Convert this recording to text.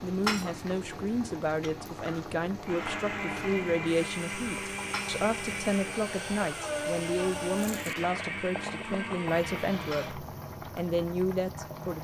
The moon has no screens about it of any kind to obstruct the free radiation of heat. It was after 10 o'clock at night when the old woman at last approached the twinkling lights of Antwerp, and they knew that, for the